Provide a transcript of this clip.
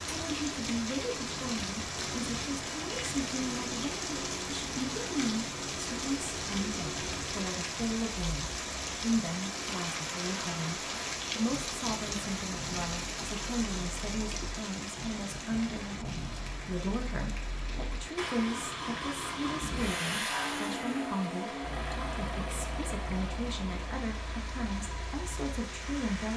In them lies the whole heaven. The most sovereign symptom of love is a tenderness that moves the arms almost unbearable. You adore her, but the truth is that this sweetest raven, fresh from the convent, talked with exquisite penetration and uttered, at times, all sorts of true and